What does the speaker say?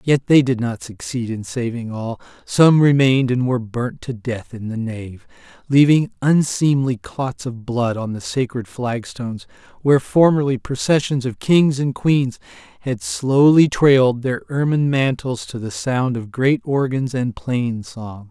Yet they did not succeed in saving all. Some remained and were burnt to death in the nave, leaving unseemly clots of blood on the sacred flagstones, where formerly processions of kings and queens had slowly trailed their ermine mantles to the sound of great organs and plain song.